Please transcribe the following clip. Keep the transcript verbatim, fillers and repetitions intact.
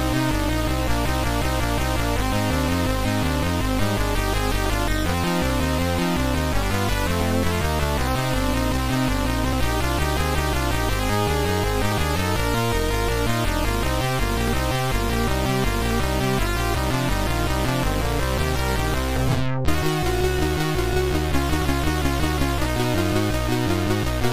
(no speech)